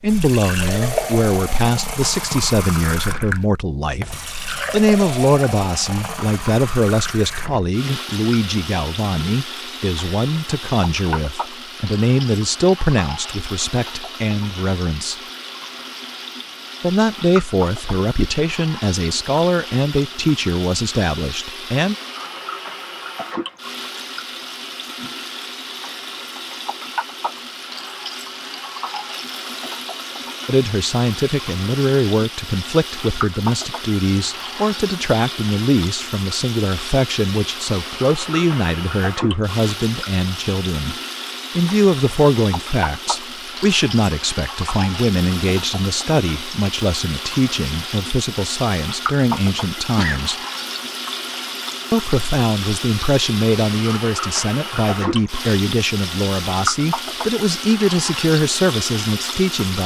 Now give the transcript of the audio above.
In Bologna, where we're past the 67 years of her mortal life, the name of Laura Bassi, like that of her illustrious colleague, Luigi Galvani, is one to conjure with, and a name that is still pronounced with respect and reverence. From that day forth, her reputation as a scholar and a teacher was established, and her scientific and literary work to conflict with her domestic duties, or to detract in the least from the singular affection which so closely united her to her husband and children. In view of the foregoing facts, we should not expect to find women engaged in the study, much less in the teaching, of physical science during ancient times. So profound was the impression made on the University Senate by the deep erudition of Laura Bassi that it was eager to secure her services in its teaching by